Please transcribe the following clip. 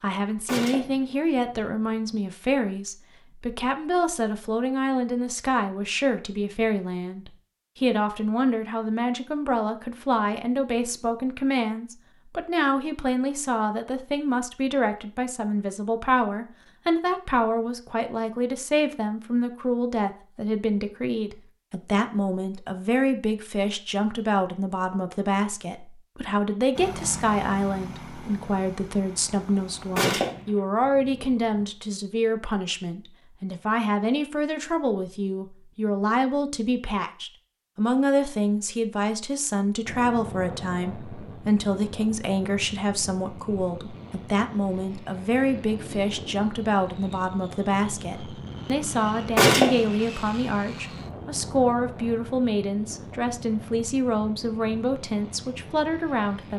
I haven't seen anything here yet that reminds me of fairies, but Cap'n Bill said a floating island in the sky was sure to be a fairyland. He had often wondered how the magic umbrella could fly and obey spoken commands, but now he plainly saw that the thing must be directed by some invisible power, and that power was quite likely to save them from the cruel death that had been decreed. At that moment, a very big fish jumped about in the bottom of the basket. "But how did they get to Sky Island?" inquired the third snub-nosed one. "You are already condemned to severe punishment, and if I have any further trouble with you, you are liable to be patched." Among other things, he advised his son to travel for a time, until the king's anger should have somewhat cooled. At that moment, a very big fish jumped about in the bottom of the basket. They saw, dancing gaily upon the arch, a score of beautiful maidens, dressed in fleecy robes of rainbow tints which fluttered around them